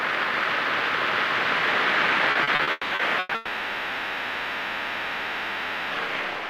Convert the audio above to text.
(no speech)